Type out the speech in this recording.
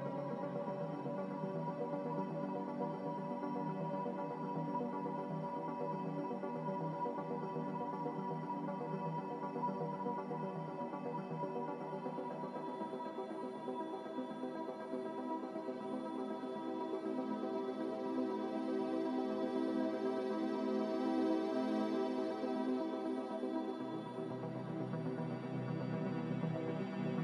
(no speech)